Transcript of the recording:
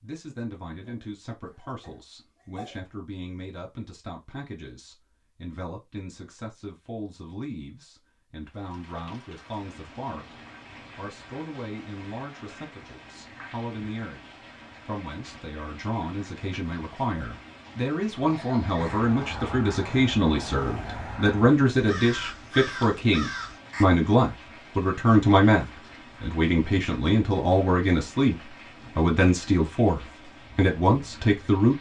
This is then divided into separate parcels, which, after being made up into stout packages, enveloped in successive folds of leaves, and bound round with thongs of bark, are stored away in large receptacles, hollowed in the earth, from whence they are drawn as occasion may require. There is one form, however, in which the fruit is occasionally served, that renders it a dish fit for a king. My neglect would return to my mat, and waiting patiently until all were again asleep, I would then steal forth, and at once take the root